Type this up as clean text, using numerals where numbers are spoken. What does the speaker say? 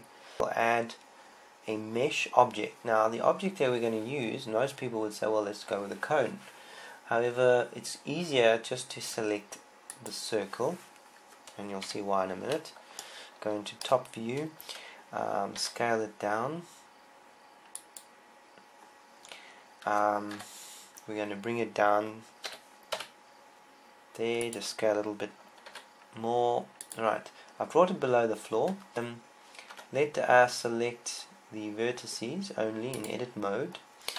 We'll add a mesh object. Now the object that we're going to use, most people would say, well, let's go with a cone. However, it's easier just to select the circle, and you'll see why in a minute. Go into top view, scale it down. We're going to bring it down there, just scale a little bit more. Right, I've brought it below the floor. Let us select the vertices only in edit mode.